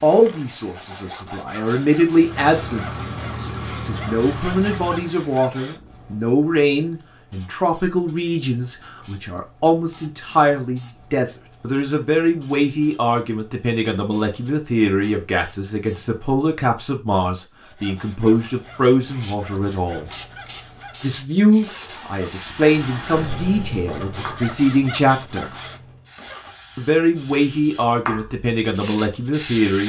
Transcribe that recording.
All these sources of supply are admittedly absent. There's no permanent bodies of water, no rain, in tropical regions which are almost entirely desert. There is a very weighty argument depending on the molecular theory of gases against the polar caps of Mars being composed of frozen water at all. This view I have explained in some detail in the preceding chapter. A very weighty argument depending on the molecular theory